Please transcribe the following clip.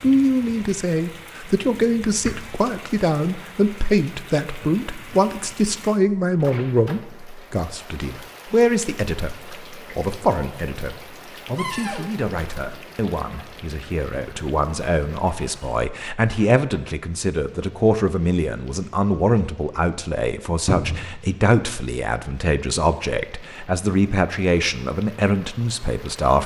Do you mean to say that you're going to sit quietly down and paint that brute while it's destroying my morning room?" gasped Adina. "Where is the editor? Or the foreign editor? Or the chief leader writer?" No one is a hero to one's own office boy, and he evidently considered that $250,000 was an unwarrantable outlay for such a doubtfully advantageous object as the repatriation of an errant newspaper staff.